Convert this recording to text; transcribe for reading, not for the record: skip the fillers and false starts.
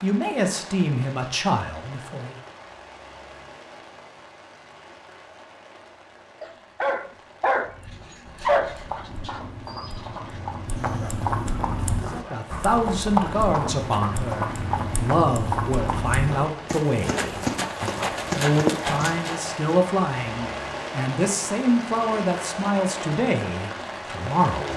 You may esteem him a child for you. Set 1,000 guards upon her. Love will find out the way. Old time is still a-flying, and this same flower that smiles today, tomorrow